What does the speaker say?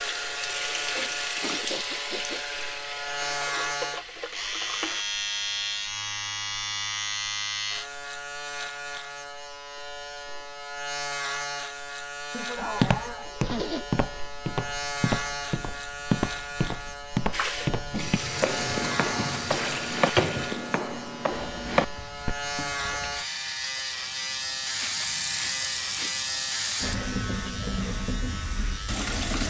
(no speech)